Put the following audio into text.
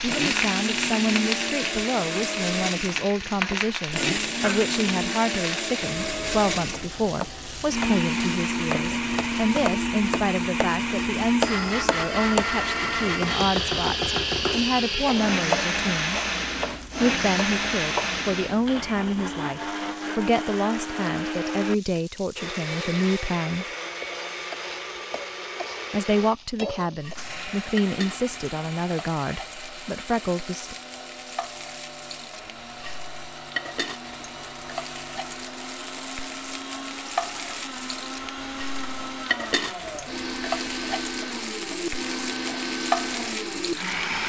even the sound of someone in the street below whistling one of his old compositions, of which he had heartily sickened 12 months before, was poignant to his ears, and this in spite of the fact that the unseen whistler only touched the key in odd spots, and had a poor memory for tunes. With them he could, for the only time in his life, forget the lost hand that every day tortured him with a new pang. As they walked to the cabin, McLean insisted on another guard, but Freckles was